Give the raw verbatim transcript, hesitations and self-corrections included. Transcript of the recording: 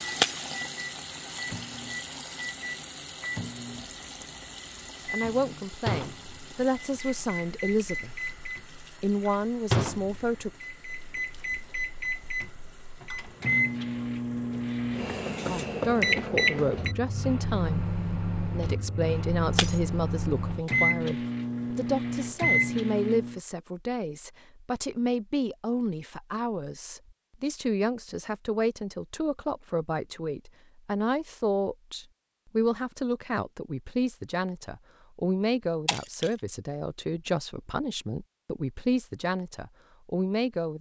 And I won't complain. The letters were signed Elizabeth. In one was a small photo. Oh, Dorothy caught the rope just in time, Ned explained in answer to his mother's look of inquiry. The doctor says he may live for several days, but it may be only for hours. These two youngsters have to wait until two o'clock for a bite to eat, and I thought... We will have to look out that we please the janitor, or we may go without service a day or two just for punishment. That we please the janitor, or we may go